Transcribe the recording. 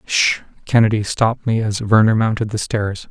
"Shh!" Kennedy stopped me as Werner mounted the stairs.